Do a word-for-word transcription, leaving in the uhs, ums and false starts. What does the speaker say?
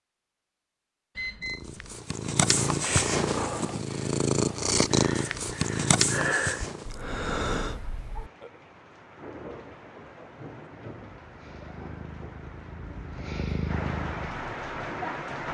(no speech)